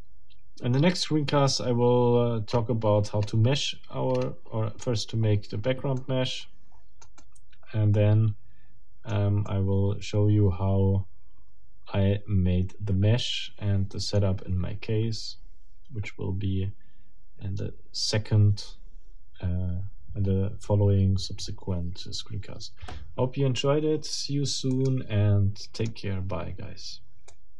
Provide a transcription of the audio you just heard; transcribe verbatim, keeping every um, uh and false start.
In the next screencast, I will uh, talk about how to mesh our, or first to make the background mesh, and then um, I will show you how I made the mesh and the setup in my case, which will be in the second uh, and the following subsequent screencast. Hope you enjoyed it. See you soon and take care. Bye, guys.